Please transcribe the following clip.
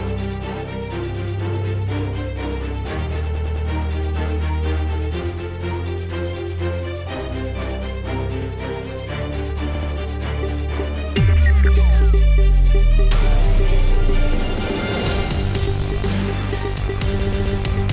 (no speech)